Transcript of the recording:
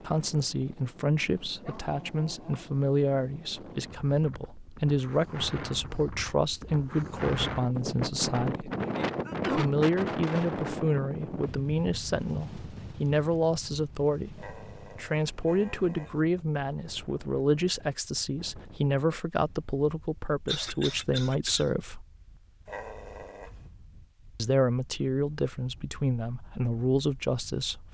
Constancy in friendships, attachments, and familiarities is commendable and is requisite to support trust and good correspondence in society. Familiar even to buffoonery with the meanest sentinel, he never lost his authority. Transported to a degree of madness with religious ecstasies, he never forgot the political purpose to which they might serve. Is there a material difference between them and the rules of justice